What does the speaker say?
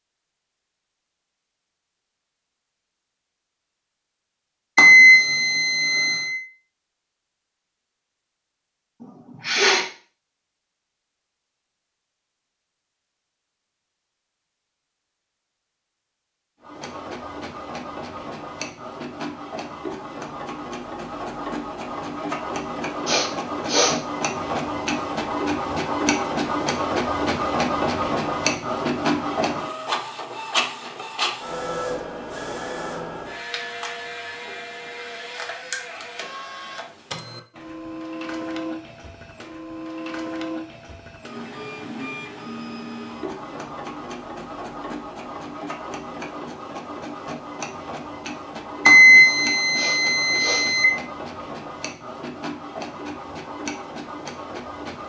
(no speech)